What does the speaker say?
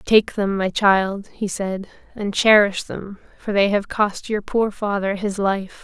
"Take them, my child," he said, "and cherish them, for they have cost your poor father his life."